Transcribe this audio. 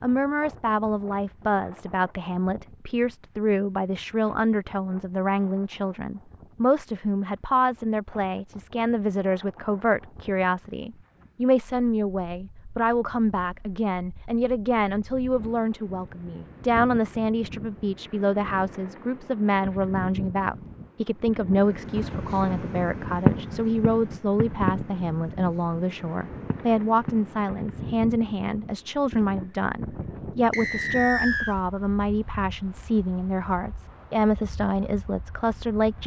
A murmurous babble of life buzzed about the hamlet, pierced through by the shrill undertones of the wrangling children, most of whom had paused in their play to scan the visitors with covert curiosity. "You may send me away, but I will come back again and yet again until you have learned to welcome me." Down on the sandy strip of beach below the houses groups of men were lounging about. He could think of no excuse for calling at the Barrett cottage, so he rowed slowly past the hamlet and along the shore. They had walked in silence, hand in hand, as children might have done, yet with the stir and throb of a mighty passion seething in their hearts. The amethystine islets clustered like